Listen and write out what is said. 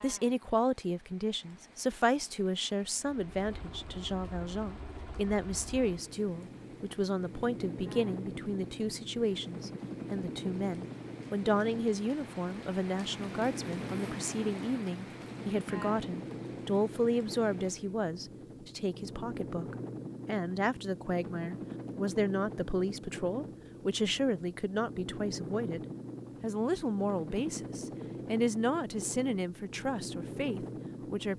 This inequality of conditions sufficed to assure some advantage to Jean Valjean in that mysterious duel which was on the point of beginning between the two situations and the two men, when donning his uniform of a National Guardsman on the preceding evening, he had forgotten, dolefully absorbed as he was, to take his pocket-book. And, after the quagmire, was there not the police patrol, which assuredly could not be twice avoided, has little moral basis, and is not a synonym for trust or faith, which are